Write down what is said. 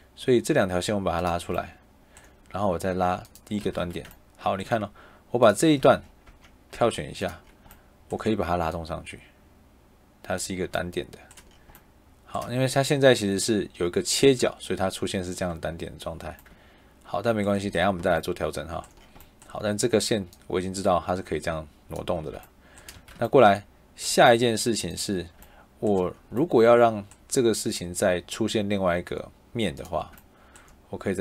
所以这2条线我把它拉出来，然后我再拉第一个端点。好，你看哦，我把这一段挑选一下，我可以把它拉动上去，它是一个单点的。好，因为它现在其实是有一个切角，所以它出现是这样的单点的状态。好，但没关系，等一下我们再来做调整哈。好，但这个线我已经知道它是可以这样挪动的了。那过来下一件事情是，我如果要让这个事情再出现另外一个面的话，我可以